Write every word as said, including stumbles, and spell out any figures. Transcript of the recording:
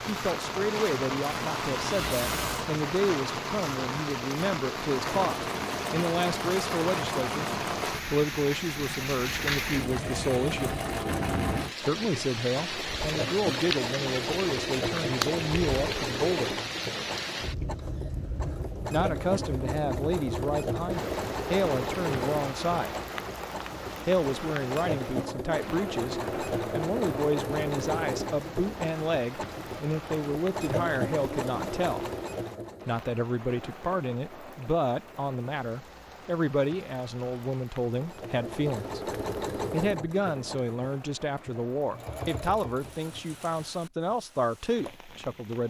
He felt straight away that he ought not to have said that, and the day was to come when he would remember it to his cost. In the last race for legislature, political issues were submerged, and the feud was the sole issue. "Certainly," said Hale, and the girl giggled when he laboriously turned his old mule up to the boulder. Not accustomed to have ladies ride behind him, Hale had turned the wrong side. Hale was wearing riding boots and tight breeches, and one of the boys ran his eyes up boot and leg, and if they were lifted higher, Hale could not tell. Not that everybody took part in it, but, on the matter, everybody, as an old woman told him, had feelings. It had begun, so he learned, just after the war. "If Tolliver thinks you found something else thar, too," chuckled the red